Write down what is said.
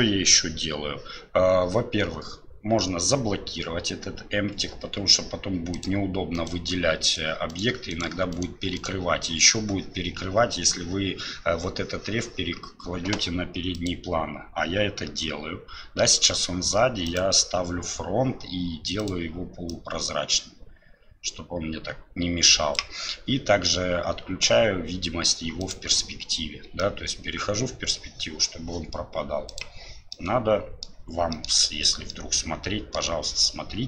я еще делаю? Во-первых, можно заблокировать этот эмптик, потому что потом будет неудобно выделять объекты, иногда будет перекрывать. Еще будет перекрывать, если вы вот этот реф перекладете на передний план. А я это делаю. Да, сейчас он сзади, я ставлю фронт и делаю его полупрозрачным, чтобы он мне так не мешал. И также отключаю видимость его в перспективе. Да, то есть перехожу в перспективу, чтобы он пропадал. Надо вам, если вдруг смотреть, пожалуйста, смотрите.